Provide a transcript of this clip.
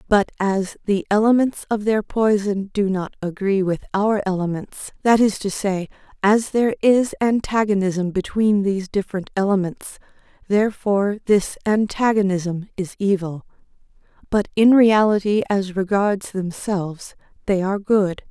But as the elements of their poison do not agree with our elements, that is to say, as there is antagonism between these different elements, therefore this antagonism is evil. But in reality, as regards themselves, they are good.